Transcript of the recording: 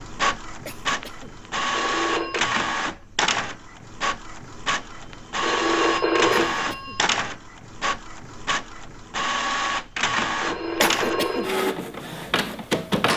(no speech)